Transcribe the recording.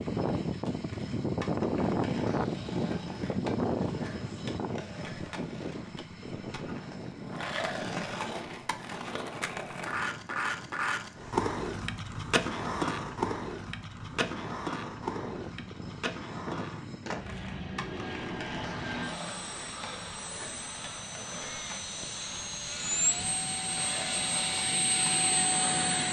(no speech)